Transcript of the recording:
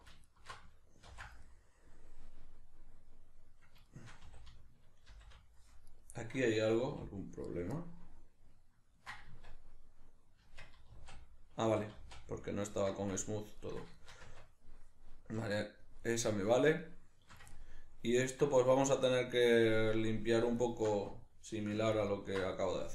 Aquí hay algún problema. Ah, vale, porque no estaba con smooth todo. Vale, esa me vale. Y esto pues vamos a tener que limpiar un poco similar a lo que acabo de hacer.